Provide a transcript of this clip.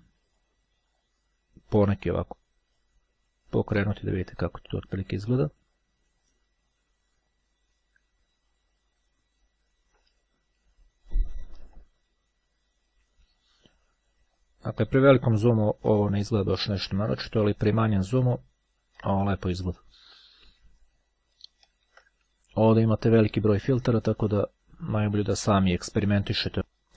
poneki ovako pokrenuti da vidite kako to otprilike izgleda. Dakle, pri velikom zoomu ovo ne izgleda baš nešto naročito, ali pri manjem zoomu ovo lepo izgleda. Ovdje imate veliki broj filtera, tako da najbolje da sami eksperimentišete